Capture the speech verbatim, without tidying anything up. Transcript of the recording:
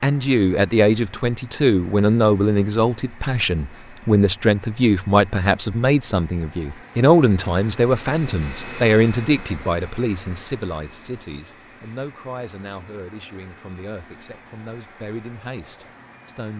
And you, at the age of twenty-two, when a noble and exalted passion, when the strength of youth might perhaps have made something of you. In olden times there were phantoms. They are interdicted by the police in civilized cities, and no cries are now heard issuing from the earth except from those buried in haste. Stone